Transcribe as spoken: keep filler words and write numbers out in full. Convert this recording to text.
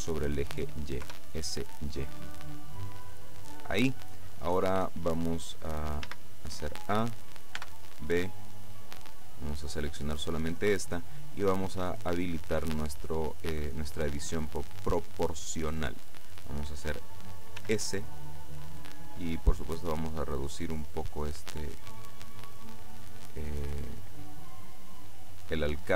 sobre el eje Y, S Y. Ahí. Ahora vamos a hacer A, B, vamos a seleccionar solamente esta y vamos a habilitar nuestro, eh, nuestra edición proporcional. Vamos a hacer S y por supuesto vamos a reducir un poco este eh, el alcance